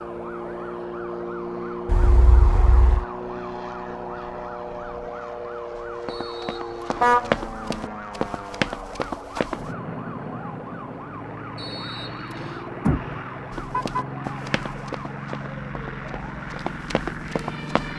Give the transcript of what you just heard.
(no speech)